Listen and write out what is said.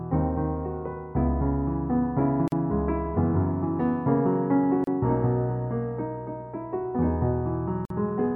(no speech)